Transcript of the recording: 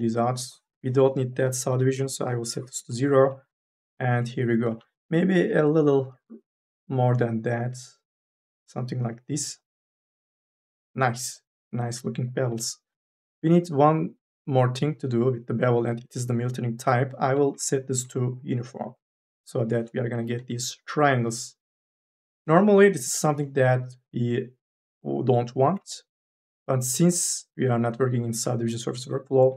results. We don't need that subdivision, so I will set this to 0. And here we go. Maybe a little more than that. Something like this. Nice. Nice looking bevels. We need one more thing to do with the bevel, and it is the Miltening type. I will set this to uniform so that we are going to get these triangles. Normally, this is something that we don't want. But since we are not working in subdivision surface workflow,